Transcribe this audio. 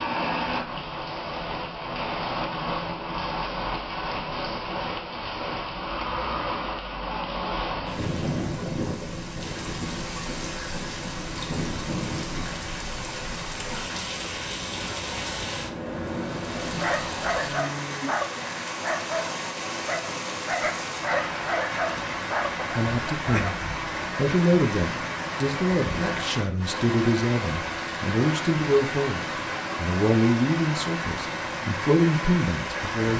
And after prayer, Peter noted that his Lord outshot and stood at his elbow and urged him to go forward, and a rolling, weaving surface and floating pin banks before